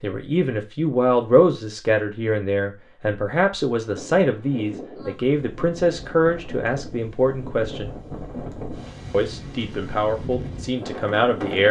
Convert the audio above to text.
There were even a few wild roses scattered here and there, and perhaps it was the sight of these that gave the princess courage to ask the important question. A voice, deep and powerful, seemed to come out of the air.